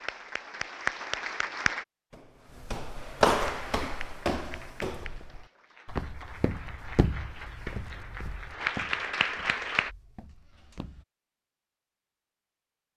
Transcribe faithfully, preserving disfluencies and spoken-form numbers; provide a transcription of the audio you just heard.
(no speech)